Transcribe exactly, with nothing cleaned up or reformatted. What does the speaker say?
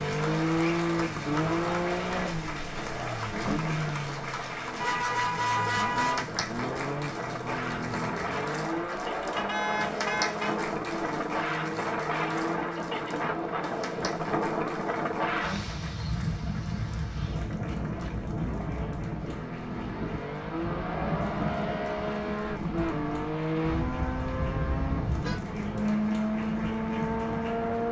(no speech)